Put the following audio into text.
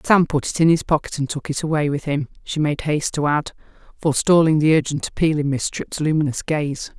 Sam put it in his pocket and took it away with him, she made haste to add, forestalling the urgent appeal in Miss Tripp's luminous gaze.